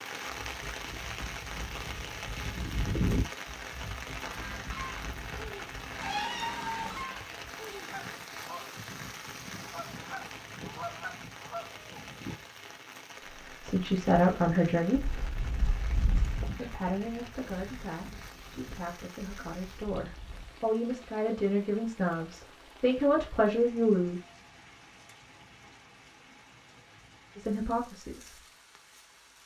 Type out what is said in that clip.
Since she set out on her journey, after patterning up the garden path, she tapped at the cottage door. Oh, you must guide a dinner-giving snobs. Think how much pleasure you lose is in hypocrisy.